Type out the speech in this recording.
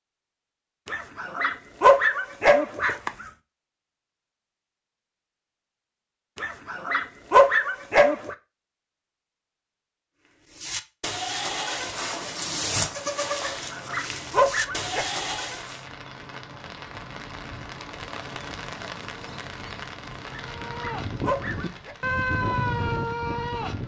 (no speech)